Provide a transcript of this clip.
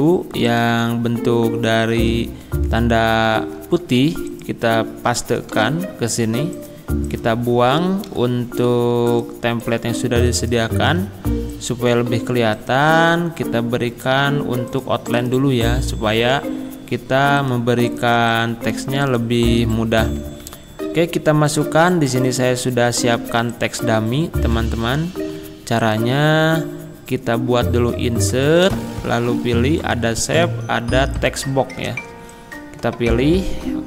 yang bentuk dari tanda putih kita pastekan ke sini. Kita buang untuk template yang sudah disediakan supaya lebih kelihatan. Kita berikan untuk outline dulu ya, supaya kita memberikan teksnya lebih mudah. Oke, kita masukkan di sini. Saya sudah siapkan teks dummy, teman-teman. Caranya kita buat dulu insert, lalu pilih ada shape, ada text box ya. Kita pilih,